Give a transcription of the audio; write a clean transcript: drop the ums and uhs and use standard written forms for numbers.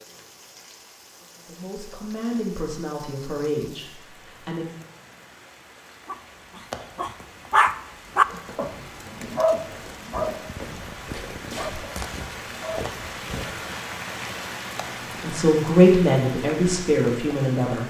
The most commanding personality of her age, and it so great men in every sphere of human endeavor.